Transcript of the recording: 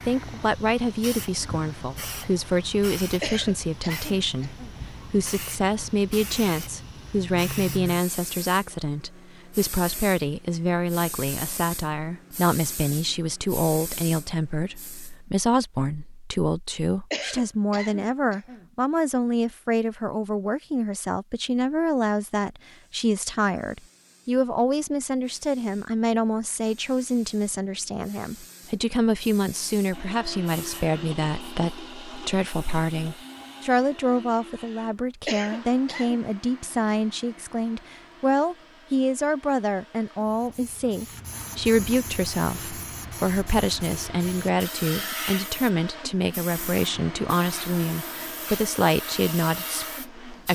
Think, what right have you to be scornful, whose virtue is a deficiency of temptation, whose success may be a chance, whose rank may be an ancestor's accident, whose prosperity is very likely a satire? Not Miss Binny, she was too old and ill-tempered. Miss Osborne, too old too. She does more than ever. Mama is only afraid of her overworking herself, but she never allows that she is tired. You have always misunderstood him, I might almost say chosen to misunderstand him. Had you come a few months sooner, perhaps you might have spared me that dreadful parting. Charlotte drove off with elaborate care. Then came a deep sigh, and she exclaimed, "Well, he is our brother, and all is safe." She rebuked herself for her pettishness and ingratitude, and determined to make a reparation to honest William for the slight she had not